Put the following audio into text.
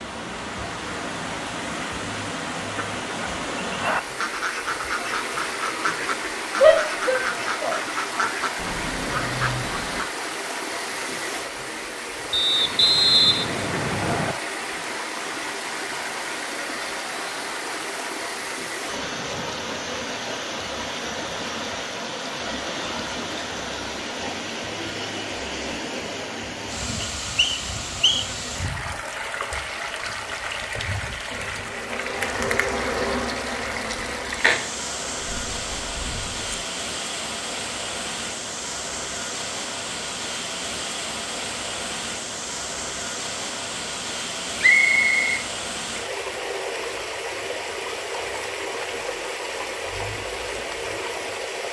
(no speech)